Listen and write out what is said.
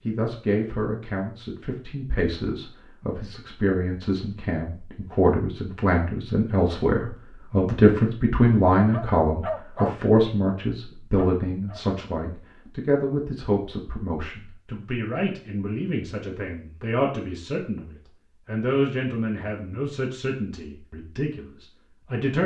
He thus gave her accounts at 15 paces of his experiences in camp, in quarters, in Flanders, and elsewhere, of the difference between line and column, of forced marches, billeting, and such like, together with his hopes of promotion. To be right in believing such a thing, they ought to be certain of it, and those gentlemen have no such certainty. Ridiculous. I determined